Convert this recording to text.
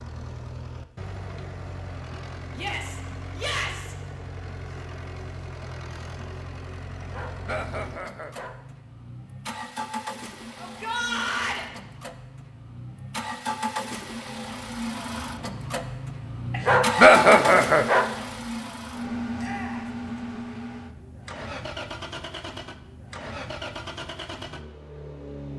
Yes! Yes! Oh, God!